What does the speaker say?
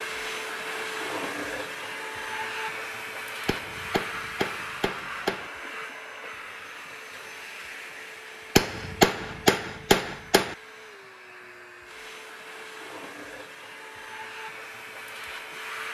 (no speech)